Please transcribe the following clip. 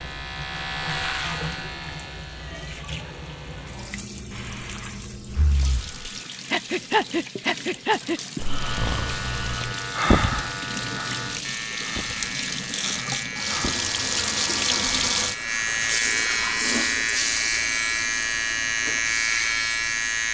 (no speech)